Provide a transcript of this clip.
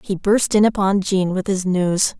He burst in upon Jean with his news.